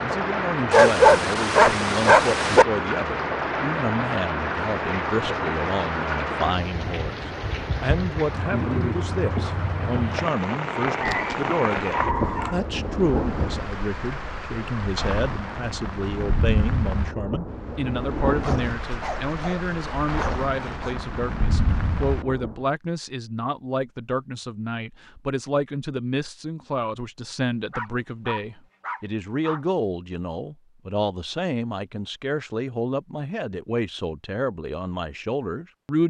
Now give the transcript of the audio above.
As he went on his way, everything one foot before the other, even a man galloping briskly along on a fine horse. And what happened was this, when Charming first locked the door again. "That's true," sighed Richard, shaking his head and passively obeying Moncharmin. In another part of the narrative, Alexander and his army arrive at a place of darkness, quote, "where the blackness is not like the darkness of night, but is like unto the mists and clouds which descend at the break of day." It is real gold, you know, but all the same I can scarcely hold up my head. It weighs so terribly on my shoulders. Rude